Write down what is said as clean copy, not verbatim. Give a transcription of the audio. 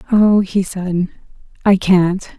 "Oh," he said, "I can't.